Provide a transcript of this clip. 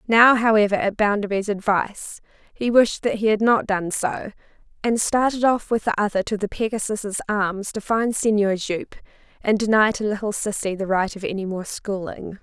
Now, however, at Bounderby's advice, he wished that he had not done so, and started off with the other to the Pegasus's Arms to find Seigneur Jupe, and deny to little Sissy the right of any more schooling.